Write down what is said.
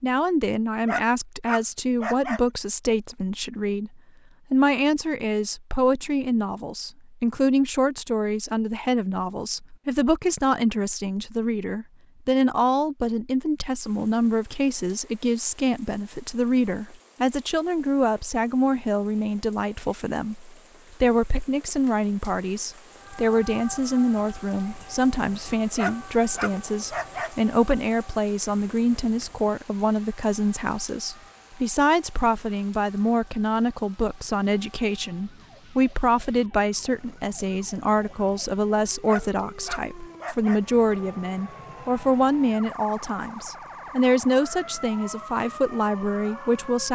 Now and then I am asked as to what books a statesman should read, and my answer is poetry and novels, including short stories under the head of novels. If the book is not interesting to the reader, then in all but an infinitesimal number of cases it gives scant benefit to the reader. As the children grew up, Sagamore Hill remained delightful for them. There were picnics and riding parties. There were dances in the North Room, sometimes fancy dress dances, and open-air plays on the green tennis court of one of the cousins' houses. Besides profiting by the more canonical books on education, we profited by certain essays and articles of a less orthodox type, for the majority of men, or for one man at all times. And there is no such thing as a 5-foot library which will